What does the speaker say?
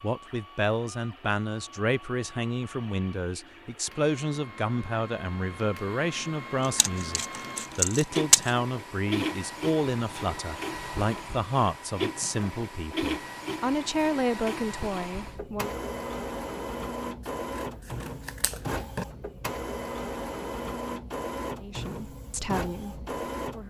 What with bells and banners, draperies hanging from windows, explosions of gunpowder and reverberation of brass music, the little town of Brieg is all in a flutter, like the hearts of its simple people. On a chair lay a broken toy. Tell you.